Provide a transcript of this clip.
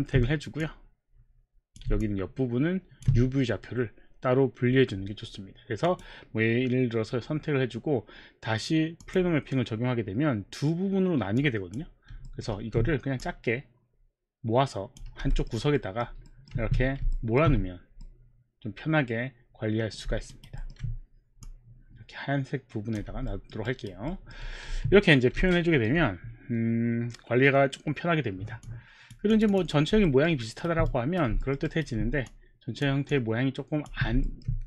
선택을 해주고요. 여기는 옆부분은 UV 좌표를 따로 분리해 주는 게 좋습니다. 그래서 뭐 예를 들어서 선택을 해주고 다시 플래너 매핑을 적용하게 되면 두 부분으로 나뉘게 되거든요. 그래서 이거를 그냥 작게 모아서 한쪽 구석에다가 이렇게 몰아놓으면 좀 편하게 관리할 수가 있습니다. 이렇게 하얀색 부분에다가 놔두도록 할게요. 이렇게 이제 표현해 주게 되면 관리가 조금 편하게 됩니다. 그리고 이제 뭐 전체적인 모양이 비슷하다라고 하면 그럴듯해지는데 전체 형태의 모양이 조금